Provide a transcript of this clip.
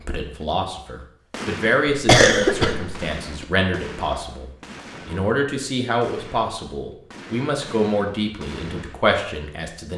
competent philosopher, but various different circumstances rendered it possible. In order to see how it was possible, we must go more deeply into the question as to the